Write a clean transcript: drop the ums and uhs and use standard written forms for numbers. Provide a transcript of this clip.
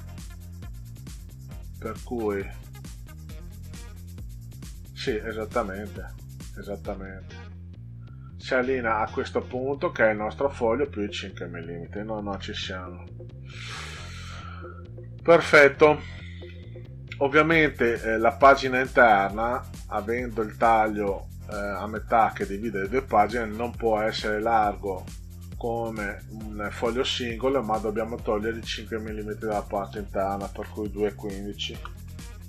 Per cui sì, esattamente. Si allinea a questo punto che è il nostro foglio più i 5 mm. No, ci siamo. Perfetto. Ovviamente la pagina interna, avendo il taglio a metà che divide le due pagine, non può essere largo come un foglio singolo, ma dobbiamo togliere i 5 mm dalla parte interna, per cui 2,15.